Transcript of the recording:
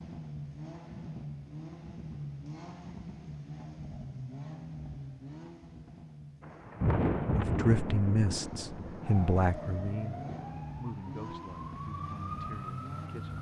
of drifting mists in black ravine, moving ghost-like through the interior of the kitchen.